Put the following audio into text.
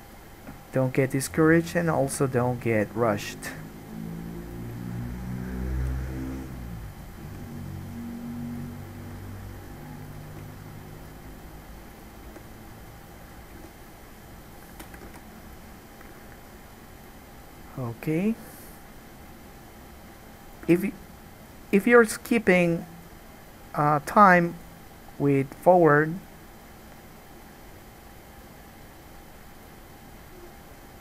Don't get discouraged, and also don't get rushed. Okay. If you're skipping time with forward,